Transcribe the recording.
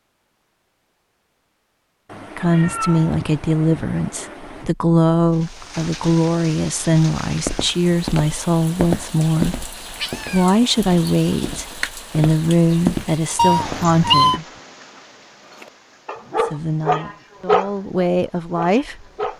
comes to me like a deliverance. The glow of a glorious sunrise cheers my soul once more. Why should I wait in the room that is still haunted of the night? The whole way of life